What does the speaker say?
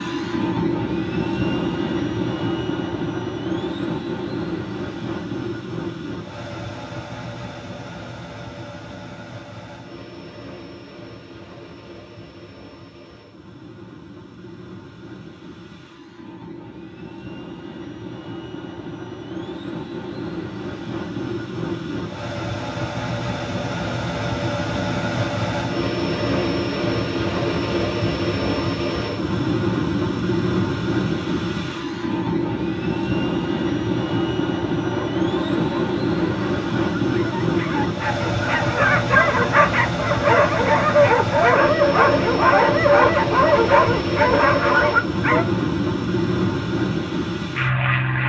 (no speech)